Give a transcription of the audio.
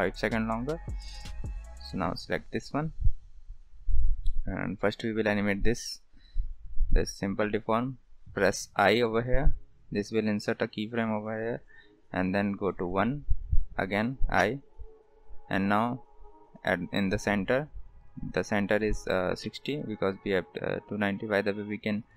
5 seconds longer. So now select this one, and first we will animate this simple deform. Press I over here. This will insert a keyframe over here, and then go to 1, again I, and now in the center is 60 because we have 290. By the way, we can